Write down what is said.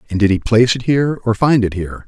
And did he place it here or find it here?